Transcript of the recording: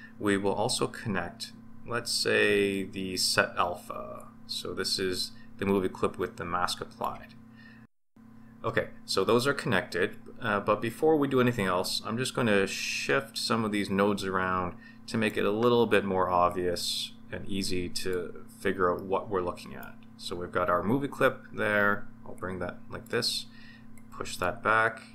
We will also connect, let's say, the set alpha. So this is the movie clip with the mask applied. Okay, so those are connected, but before we do anything else, I'm just going to shift some of these nodes around to make it a little bit more obvious and easy to figure out what we're looking at. So we've got our movie clip there. I'll bring that like this, push that back,